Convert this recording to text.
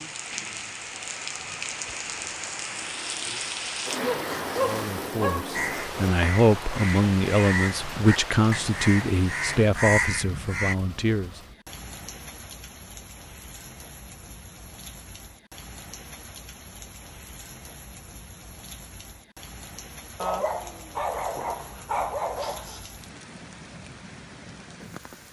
Force, and I hope among the elements which constitute a staff officer for volunteers.